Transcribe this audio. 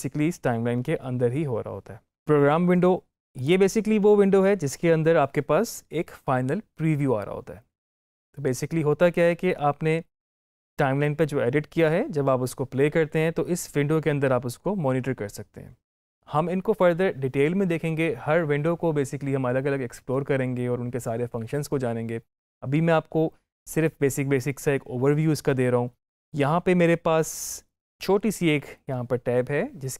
Basically इस timeline के अंदर ही हो रहा होता है। प्रोग्राम विंडो, ये बेसिकली वो विंडो है जिसके अंदर आपके पास एक फाइनल प्रीव्यू आ रहा होता है। तो बेसिकली होता क्या है कि आपने टाइमलाइन पर जो एडिट किया है, जब आप उसको प्ले करते हैं तो इस विंडो के अंदर आप उसको मॉनिटर कर सकते हैं। हम इनको फर्दर डिटेल में देखेंगे, हर विंडो को बेसिकली हम अलग अलग एक्सप्लोर करेंगे और उनके सारे फंक्शंस को जानेंगे। अभी मैं आपको सिर्फ बेसिक सा एक ओवरव्यू इसका दे रहा हूँ। यहाँ पे मेरे पास छोटी सी एक यहाँ पर टैब है